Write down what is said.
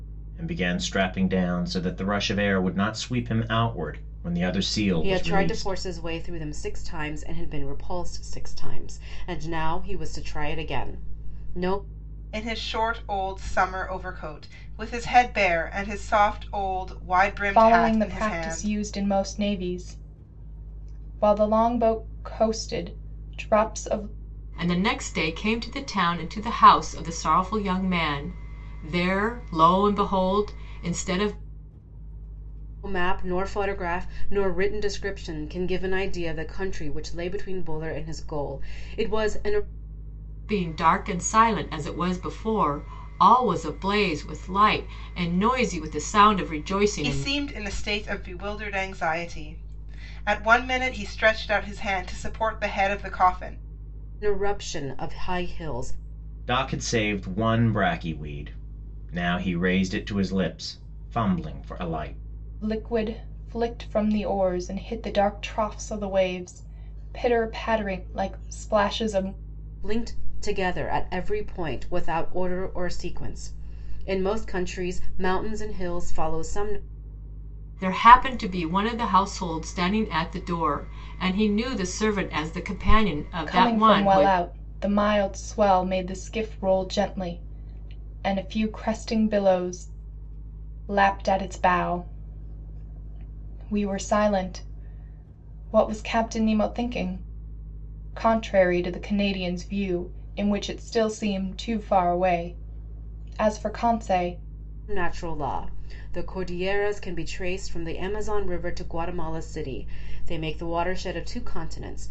and began strapping down so that the rush of air would not sweep him outward when the other seal was released. He had tried to force his way through them 6 times and had been repulsed 6 times, and now he was to try it again. Nope. In his short, old summer overcoat, with his head bare and his soft, old, wide-brimmed hat in his hand. Following the practice used in most navies. While the longboat coasted, drops of... And the next day came to the town and to the house of the sorrowful young man. There, lo and behold, instead of no map, nor photograph, nor written description can give an idea of the country which lay between Buller and his goal. It was being dark and silent as it was before, all was ablaze with light and noisy with the sound of rejoicing. He seemed in a state of bewildered anxiety. At one minute he stretched out his hand to support the head of the coffin. An eruption of high hills. Doc had saved 1 bracky weed. Now he raised it to his lips, fumbling for a light. Liquid flicked from the oars and hit the dark troughs of the waves, pitter-pattering like splashes of... linked together at every point without order or sequence. In most countries, mountains and hills follow some... There happened to be one of the household standing at the door, and he knew the servant as the companion of that one. Coming from well out, the mild swell made the skiff roll gently, and a few cresting billows lapped at its bow. We were silent. What was Captain Nemo thinking? Contrary to the Canadian's view, in which it still seemed too far away. As for Conseil, natural law. The Cordilleras can be traced from the Amazon River to Guatemala City. They make the watershed of 2 continents.